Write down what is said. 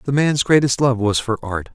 The man's greatest love was for art.